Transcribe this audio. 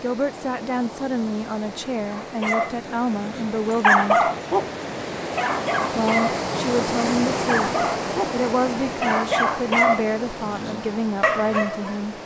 Gilbert sat down suddenly on a chair and looked at Alma in bewilderment. Well, she would tell him the truth, that it was because she could not bear the thought of giving up writing to him.